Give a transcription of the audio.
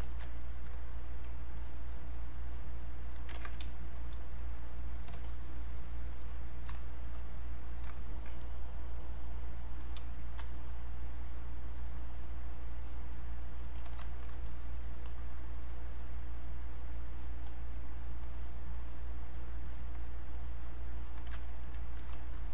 (no speech)